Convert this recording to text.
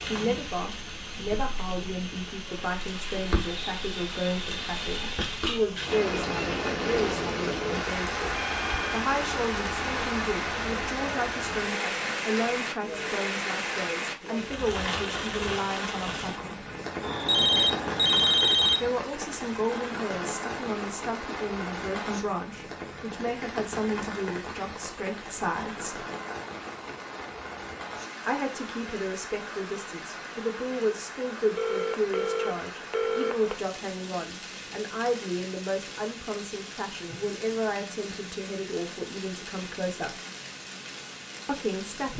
He never barked, never howled when beaten for biting strangers or trackers or going for trapping. He was very silent, and very quick. The high shell would still him good, with jaws like a stonecut, alone cracked bones like those, and bigger ones which even a lion cannot tackle. There were also some golden hairs sticking on the stumpy end of a broken branch, which may have had something to do with Jock's scraped sides. I had to keep at a respectful distance, for the bull was still good for a furious charge, even with Jock hanging on, and eyed me in the most unpromising fashion whenever I attempted to head it off or even to come close up. Barking, snapping